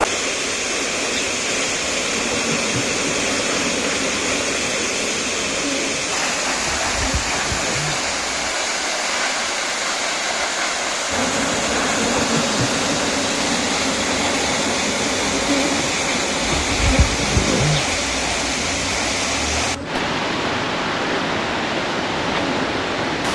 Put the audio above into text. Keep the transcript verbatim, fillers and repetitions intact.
(no speech)